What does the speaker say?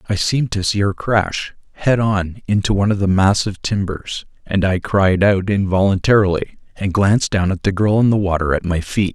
I seemed to see her crash head-on into one of the massive timbers, and I cried out involuntarily and glanced down at the girl in the water at my feet.